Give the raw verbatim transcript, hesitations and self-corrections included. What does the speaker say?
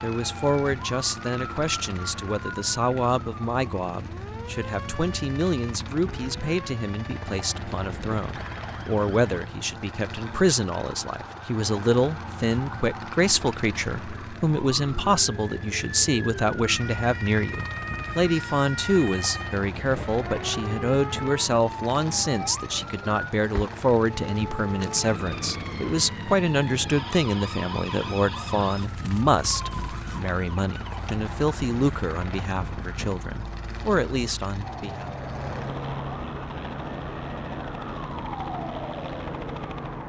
There was forward just then a question as to whether the Sawab of Maiguab should have twenty millions of rupees paid to him and be placed upon a throne, or whether he should be kept in prison all his life. He was a little, thin, quick, graceful creature, whom it was impossible that you should see without wishing to have near you. Lady Fawn too was very careful, but she had owed to herself long since that she could not bear to look forward to any permanent severance. It was quite an understood thing in the family that Lord Fawn must marry money, and a filthy lucre on behalf of her children, or at least on behalf